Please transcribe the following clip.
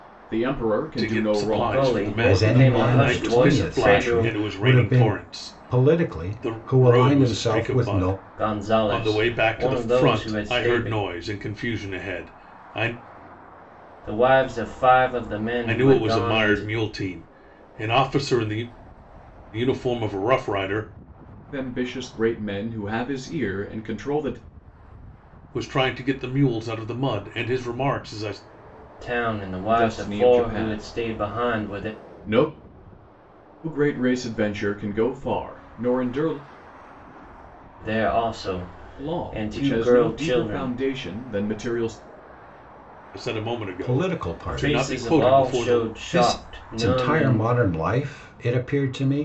The Emperor can do no wrong. As anyone whose toys are flashing into his raining torrents. Politically, who aligned himself with no. Gonzalez. On the way back to the front, I heard noise and confusion ahead. The wives of 5 of the men. I knew it was a Myers Mule team. An officer in the uniform of a Rough Rider. Ambitious great men who have his ear and control the. Was trying to get the mules out of the mud, and his remarks as I. Town and the wives of 4 who had stayed behind with it. Nope. No great race adventure can go far, nor endure. There also. Law, and 2 girl children. Foundation than materials. I said a moment ago. Political parties. Faces of all showed shocked. This entire modern life, it appeared to me,